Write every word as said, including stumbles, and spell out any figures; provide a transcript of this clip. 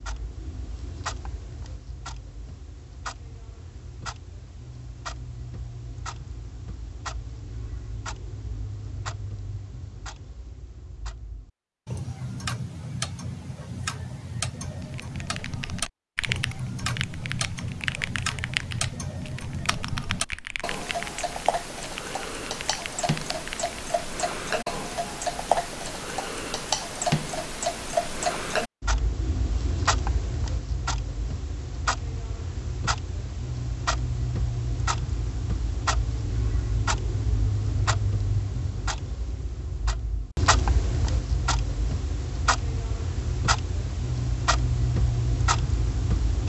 (no speech)